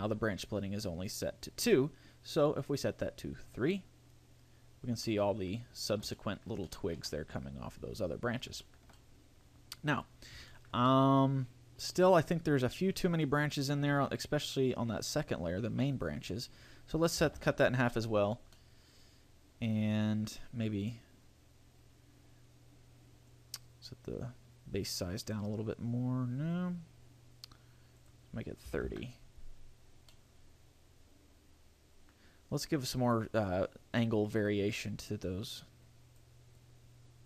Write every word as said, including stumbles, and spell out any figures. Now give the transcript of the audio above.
Now the branch splitting is only set to two, so if we set that to three, we can see all the subsequent little twigs there coming off of those other branches. Now, um, still I think there's a few too many branches in there, especially on that second layer, the main branches. So let's set, cut that in half as well, and maybe set the base size down a little bit more. No, make it thirty. Let's give some more uh, angle variation to those